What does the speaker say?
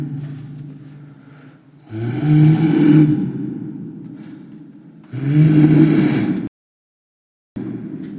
(no speech)